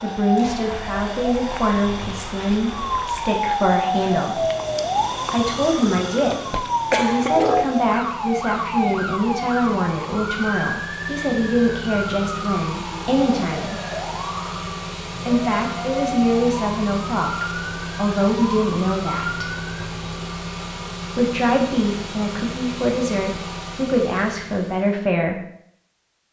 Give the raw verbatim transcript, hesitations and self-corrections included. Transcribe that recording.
The broom stood proudly in the corner with a slim stick for a handle. I told him I did, so he said to come back this afternoon any time I wanted, or tomorrow. He said he didn't care just when, any time. In fact, it was nearly seven o'clock, although he didn't know that. With dried beef and a cookie for dessert, who could ask for better fare?